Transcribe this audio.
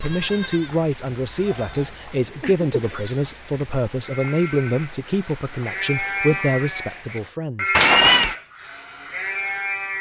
permission to write and receive letters is given to the prisoners for the purpose of enabling them to keep up a connection with their respectable friends.